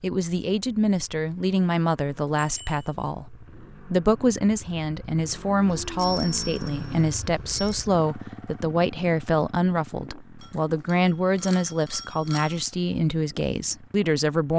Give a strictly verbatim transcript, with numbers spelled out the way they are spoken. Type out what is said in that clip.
It was the aged minister leading my mother the last path of all. The book was in his hand, and his form was tall and stately, and his step so slow that the white hair fell unruffled, while the grand words on his lips called majesty into his gaze. Leaders ever born